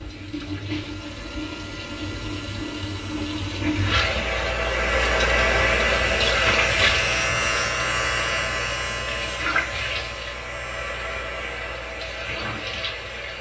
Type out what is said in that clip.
(no speech)